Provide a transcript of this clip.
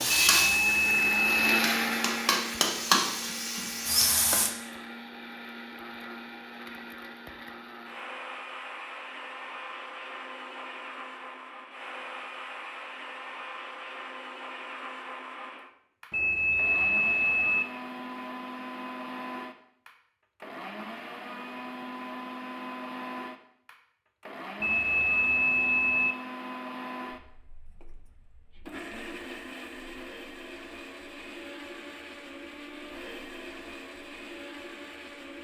(no speech)